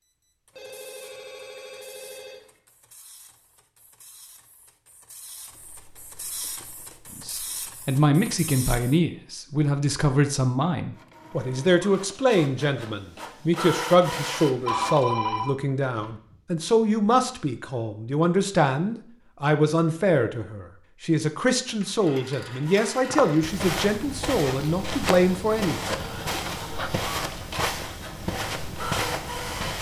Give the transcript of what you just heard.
And my Mexican pioneers will have discovered some mine. What is there to explain, gentlemen? Mitya shrugged his shoulders sullenly, looking down. And so you must be calm, do you understand? I was unfair to her. She is a Christian soul, gentlemen. Yes, I tell you, she's a gentle soul and not to blame for anything.